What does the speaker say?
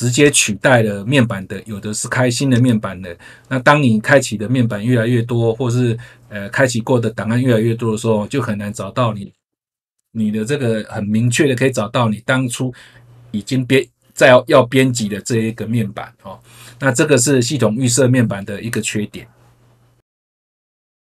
直接取代了面板的，有的是开新的面板的。那当你开启的面板越来越多，或是开启过的档案越来越多的时候，就很难找到你的这个很明确的可以找到你当初已经要编辑的这一个面板哦。那这个是系统预设面板的一个缺点。